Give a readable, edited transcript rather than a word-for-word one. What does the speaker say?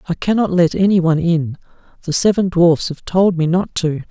I cannot let anyone in. The 7 dwarfs have told me not to.